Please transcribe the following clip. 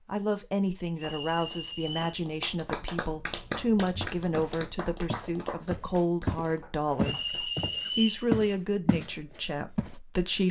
I love anything that arouses the imagination of a people too much given over to the pursuit of the cold, hard dollar. He's really a good-natured chap, the chief